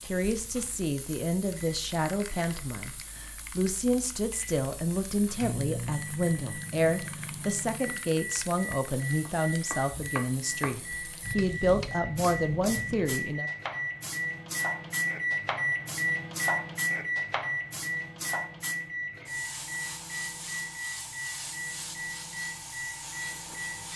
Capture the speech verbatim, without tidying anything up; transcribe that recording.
Curious to see the end of this shadow pantomime, Lucien stood still and looked intently at the window. Ere the second gate swung open, and he found himself again in the street. He had built up more than one theory in that.